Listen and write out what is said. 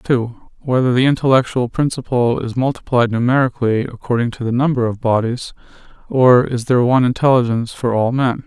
2. Whether the intellectual principle is multiplied numerically according to the number of bodies, or is there one intelligence for all men?